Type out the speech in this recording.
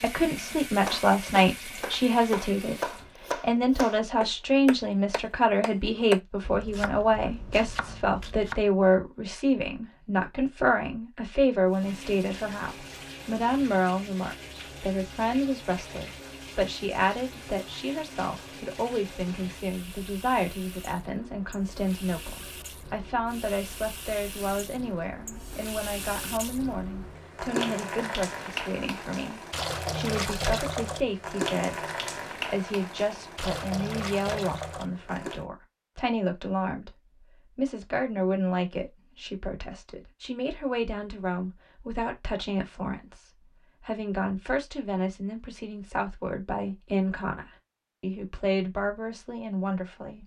I couldn't sleep much last night." She hesitated, and then told us how strangely Mr. Cutter had behaved before he went away. Guests felt that they were receiving, not conferring, a favor when they stayed at her house. Madame Merle remarked that her friend was restless, but she added that she herself had always been consumed with the desire to visit Athens and Constantinople. I found that I slept there as well as anywhere, and when I got home in the morning, Tony had a good breakfast waiting for me. She would be perfectly safe, he said, as he had just put a new Yale lock on the front door. Tiny looked alarmed. "Mrs. Gardner wouldn't like it," she protested. She made her way down to Rome without touching at Florence, having gone first to Venice and then proceeding southward by Ancona, who played barbarously and wonderfully.